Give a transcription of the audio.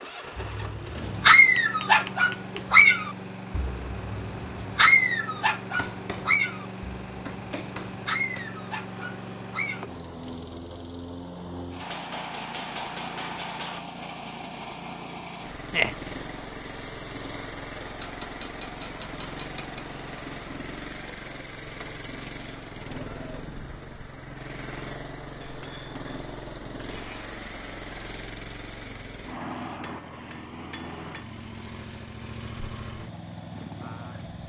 (no speech)